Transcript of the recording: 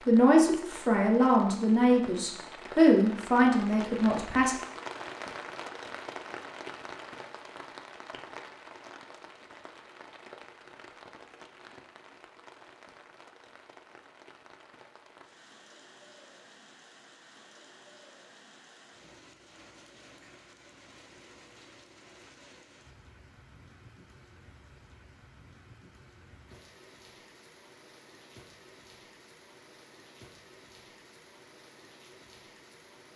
The noise of the fray alarmed the neighbours, who, finding they could not pass,